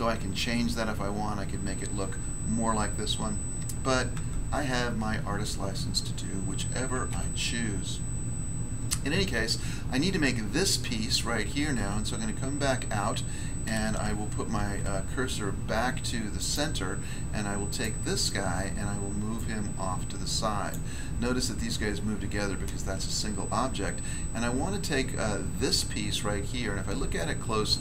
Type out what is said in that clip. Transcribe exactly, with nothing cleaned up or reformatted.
So I can change that if I want. I can make it look more like this one. But I have my artist license to do whichever I choose. In any case, I need to make this piece right here now, and so I'm going to come back out and I will put my uh, cursor back to the center, and I will take this guy and I will move him off to the side. Notice that these guys move together because that's a single object, and I want to take uh, this piece right here, and if I look at it closely,